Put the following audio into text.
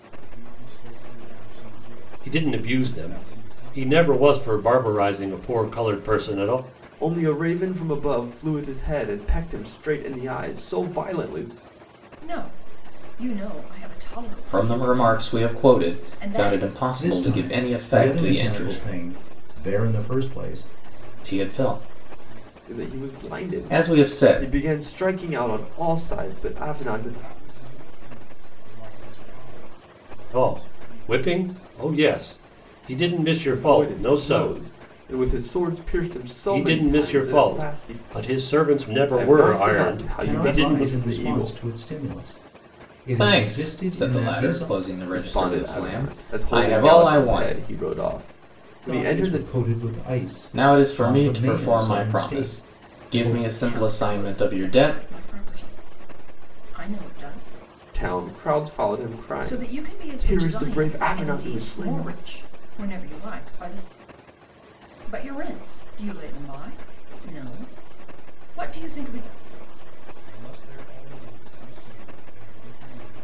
He didn't abuse them. He never was for barbarizing a poor colored person at all. Only a raven from above flew at his head and pecked him straight in the eyes so violently. No. You know I have a tolerance. From the remarks we have quoted, found it impossible to give any effect to the interest thing there in the first place he had felt. That he was blinded. As we have said, he began striking out on all sides, but Avenant did not. Oh, whipping? Oh yes. He didn't miss your fault, no son. And with his swords pierced him so he didn't miss your fault, but his servants never were ironed. He didn't miss in response to its stimulus. Thanks, said the latter, closing the register with a slam. I have all I want. He rode off. When he entered the coated with ice. Now it is for me to perform my promise. Give me a simple assignment of your debt. I know it does. Town crowds followed him, crying. So that you can be as rich as the brave Avenant who is slain. More rich, whenever you like, by this. But your rents, do you lay them by? No. What do you think of it?